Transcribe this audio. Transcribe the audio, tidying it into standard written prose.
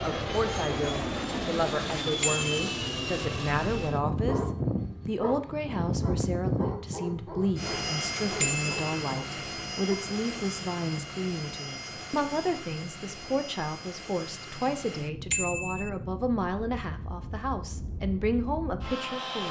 Of course I will, the lover echoed warmly. Does it matter what office? The old gray house where Sarah lived seemed bleak and stricken in the dull light, with its leafless vines clinging to it. Among other things, this poor child was forced twice a day to draw water above 1.5 miles off the house and bring home a pitcher full